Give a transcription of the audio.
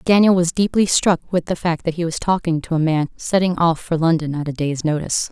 Daniel was deeply struck with the fact that he was talking to a man setting off for London at a day's notice.